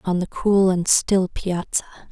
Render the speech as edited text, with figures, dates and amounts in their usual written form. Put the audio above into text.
on the cool and still piazza.